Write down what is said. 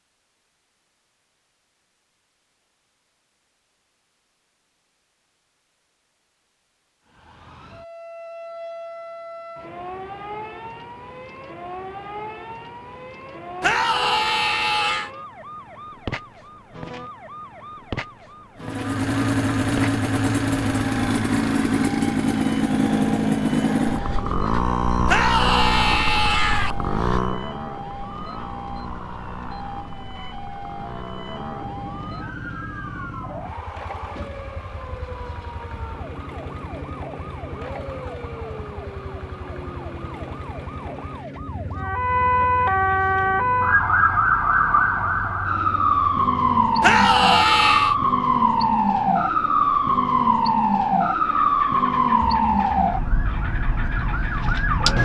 (no speech)